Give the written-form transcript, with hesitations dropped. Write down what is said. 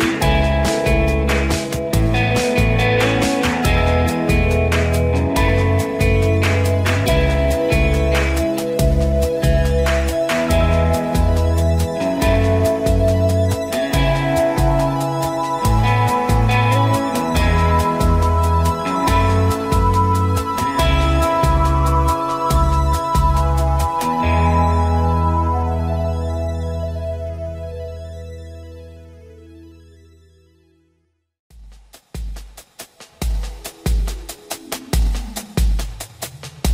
(no speech)